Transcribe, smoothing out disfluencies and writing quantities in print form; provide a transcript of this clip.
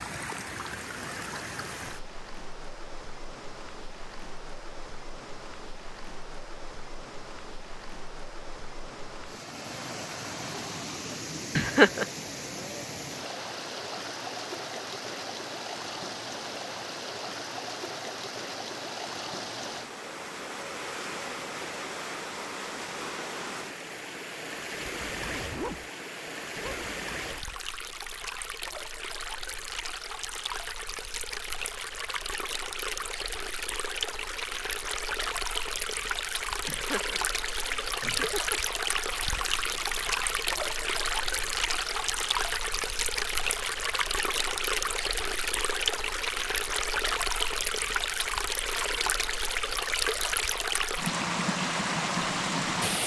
(no speech)